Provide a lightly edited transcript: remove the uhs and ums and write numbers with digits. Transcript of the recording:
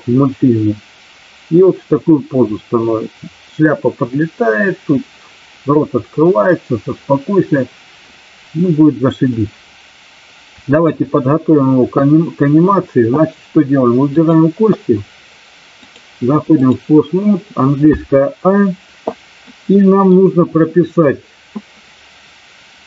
в мультфильме. И вот в такую позу становится. Шляпа подлетает, тут рот открывается со спокойствием. Ну, будет зашибись. Давайте подготовим его к анимации. Значит, что делаем? Выбираем кости. Заходим в Force Mode, английская А. И нам нужно прописать